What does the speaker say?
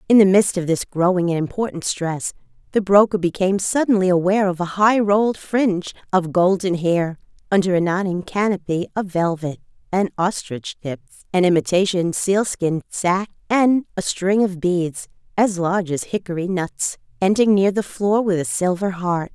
In the midst of this growing and important stress, the broker became suddenly aware of a high-rolled fringe of golden hair under a nodding canopy of velvet and ostrich tips, an imitation sealskin sack, and a string of beads as large as hickory nuts, ending near the floor with a silver heart.